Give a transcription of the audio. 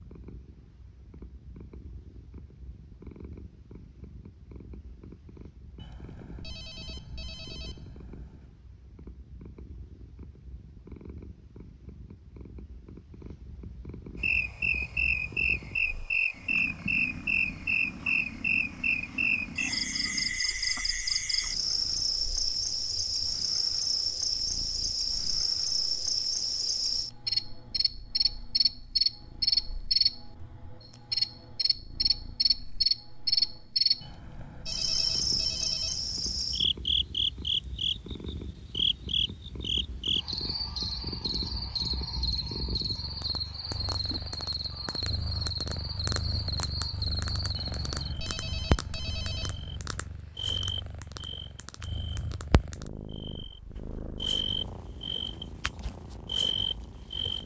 (no speech)